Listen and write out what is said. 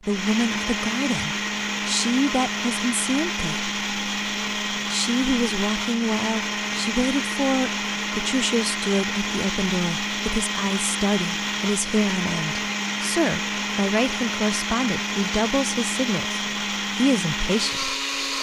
the woman of the garden, she that was enceinte, she who was walking while she waited for. Petruchio stood at the open door, with his eyes starting and his hair on end. "Sir, my right-hand correspondent redoubles his signals. He is impatient."